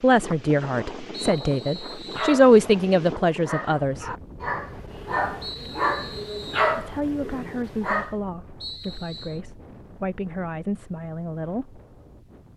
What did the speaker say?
"Bless her dear heart," said David. "She's always thinking of the pleasures of others." "I'll tell you about her as we walk along," replied Grace, wiping her eyes and smiling a little.